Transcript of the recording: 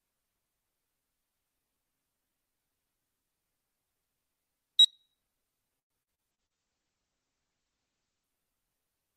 (no speech)